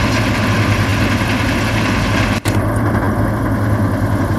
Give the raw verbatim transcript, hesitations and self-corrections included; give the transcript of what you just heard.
(no speech)